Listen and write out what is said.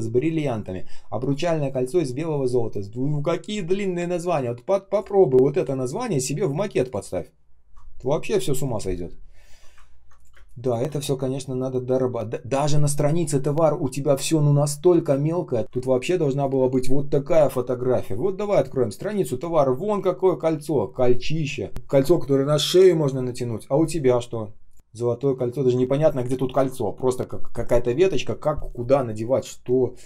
с бриллиантами. Обручальное кольцо из белого золота. Ну, какие длинные названия. Вот попробуй вот это название себе в макет подставь. Вообще все с ума сойдет. Да, это все, конечно, надо дорабатывать. Даже на странице товар у тебя все ну настолько мелкое. Тут вообще должна была быть вот такая фотография. Вот давай откроем страницу товара. Вон какое кольцо. Кольчище. Кольцо, которое на шею можно натянуть. А у тебя что? Золотое кольцо. Даже непонятно, где тут кольцо. Просто какая-то веточка. Как, куда надевать, что.